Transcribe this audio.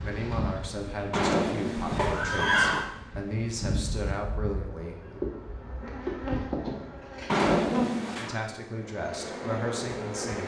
Many monarchs have had just a few popular traits, and these have stood out brilliantly. Fantastically dressed, rehearsing and singing